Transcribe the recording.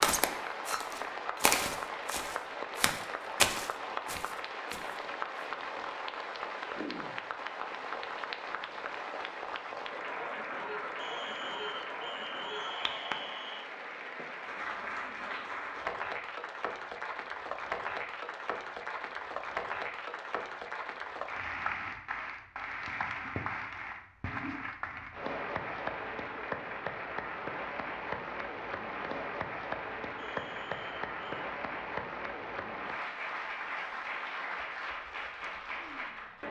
(no speech)